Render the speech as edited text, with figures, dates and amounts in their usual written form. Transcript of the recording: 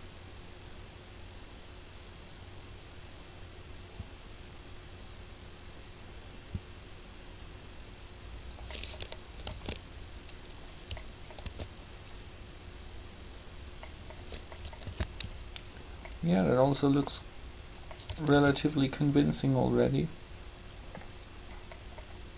Yeah, that also looks relatively convincing already.